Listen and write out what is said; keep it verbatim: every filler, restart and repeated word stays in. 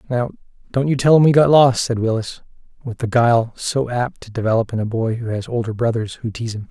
Now, don't you tell him we got lost, said Willis, with the guile so apt to develop in a boy who has older brothers who tease him.